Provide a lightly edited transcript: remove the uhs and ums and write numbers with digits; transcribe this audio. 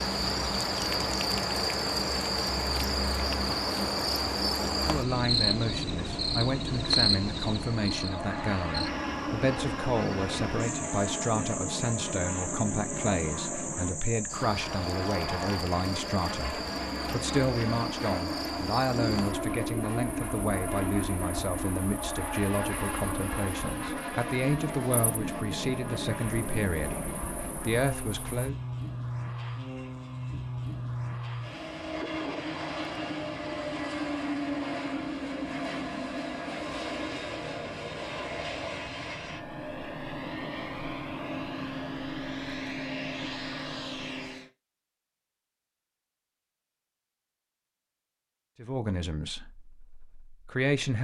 Lying there motionless, I went to examine the conformation of that gallery. The beds of coal were separated by strata of sandstone or compact clays, and appeared crushed under the weight of overlying strata. But still we marched on, and I alone was forgetting the length of the way by losing myself in the midst of geological contemplations. At the age of the world which preceded the secondary period, the earth was clothed of organisms. Creation